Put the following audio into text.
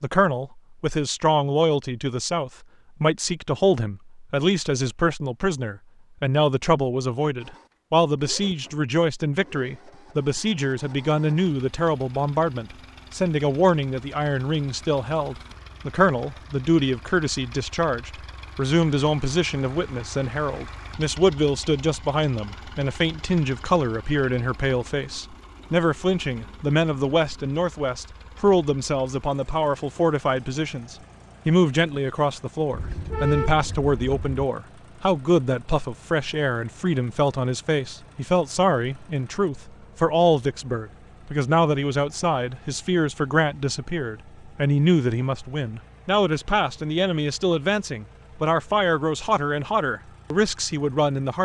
The colonel, with his strong loyalty to the South, might seek to hold him, at least as his personal prisoner, and now the trouble was avoided. While the besieged rejoiced in victory, the besiegers had begun anew the terrible bombardment, sending a warning that the iron ring still held. The colonel, the duty of courtesy discharged, resumed his own position of witness and herald. Miss Woodville stood just behind them, and a faint tinge of color appeared in her pale face. Never flinching, the men of the west and northwest hurled themselves upon the powerful fortified positions. He moved gently across the floor, and then passed toward the open door. How good that puff of fresh air and freedom felt on his face. He felt sorry, in truth, for all Vicksburg, because now that he was outside, his fears for Grant disappeared, and he knew that he must win. Now it has passed, and the enemy is still advancing, but our fire grows hotter and hotter. The risks he would run in the heart